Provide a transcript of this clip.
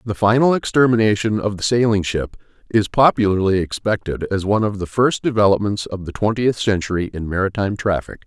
The final extermination of the sailing ship is popularly expected as one of the first developments of the 20th century in maritime traffic.